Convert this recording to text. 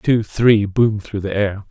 2, 3, boom through the air.